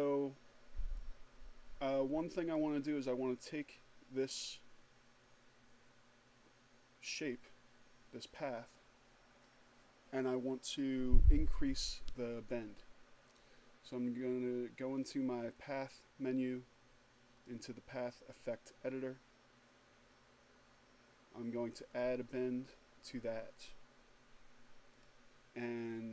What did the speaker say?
So one thing I want to do is I want to take this shape, this path, and I want to increase the bend. So I'm going to go into my path menu, into the path effect editor. I'm going to add a bend to that, and